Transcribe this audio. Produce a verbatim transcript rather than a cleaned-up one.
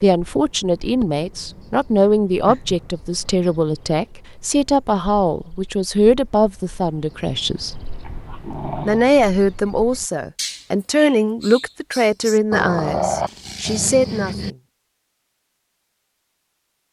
The unfortunate inmates, not knowing the object of this terrible attack, set up a howl which was heard above the thunder crashes. Nanea heard them also, and turning, looked the traitor in the eyes. She said nothing.